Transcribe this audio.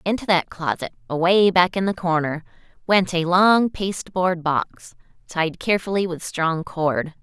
Into that closet, away back in the corner, went a long pasteboard box, tied carefully with strong cord.